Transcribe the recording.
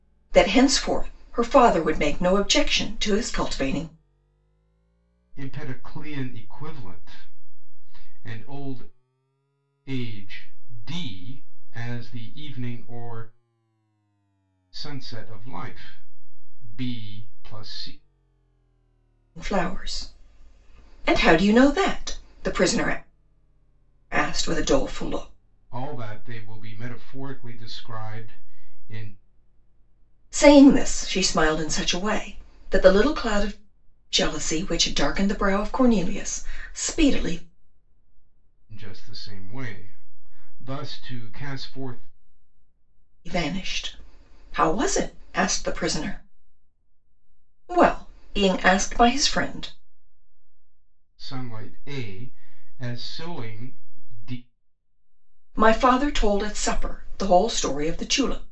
that henceforth her father would make no objection to his cultivating. Empedoclean equivalent, and old age D as the evening or sunset of life, B plus C. Flowers. And how do you know that? The prisoner asked with a doleful look. All that they will be metaphorically described in... Saying this, she smiled in such a way that the little cloud of jealousy which had darkened the brow of Cornelius speedily... in just the same way. Thus to cast forth... He vanished. How was it? Asked the prisoner. Well, being asked by his friend... Sunlight A as sowing D. My father told at supper the whole story of the tulip.